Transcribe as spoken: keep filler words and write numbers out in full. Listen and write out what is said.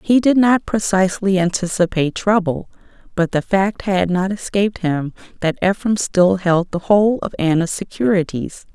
He did not precisely anticipate trouble, but the fact had not escaped him that Ephraim still held the whole of Anna's securities.